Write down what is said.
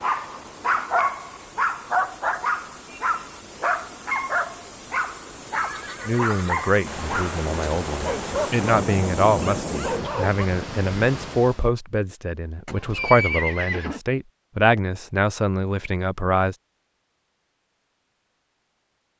New room a great improvement on my old one, it not being at all musty, and having an immense 4-post bedstead in it, which was quite a little landed estate. But Agnes, now suddenly lifting up her eyes